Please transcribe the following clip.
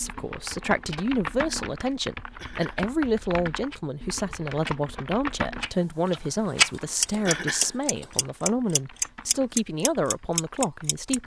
of course, attracted universal attention, and every little old gentleman who sat in a leather-bottomed armchair turned one of his eyes with a stare of dismay upon the phenomenon, still keeping the other upon the clock in the steeple.